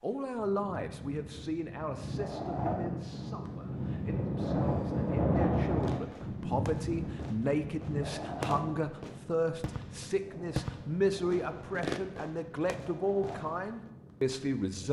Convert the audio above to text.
All our lives we have seen our sister women suffer in themselves and in their children. Poverty, nakedness, hunger, thirst, sickness, misery, oppression, and neglect of all kind. Obviously